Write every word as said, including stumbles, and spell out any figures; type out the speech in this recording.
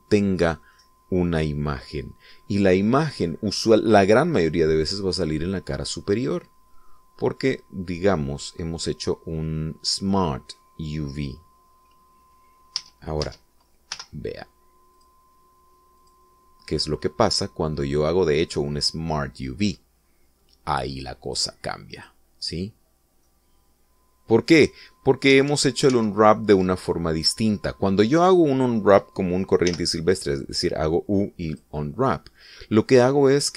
tenga una imagen. Y la imagen usual, la gran mayoría de veces va a salir en la cara superior. Porque, digamos, hemos hecho un Smart U V. Ahora, vea. ¿Qué es lo que pasa cuando yo hago de hecho un Smart U V? Ahí la cosa cambia, ¿sí? ¿Por qué? Porque hemos hecho el unwrap de una forma distinta. Cuando yo hago un unwrap común, corriente y silvestre, es decir, hago U y unwrap, lo que hago es